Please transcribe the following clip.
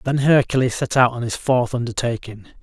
Then Hercules set out on his fourth undertaking.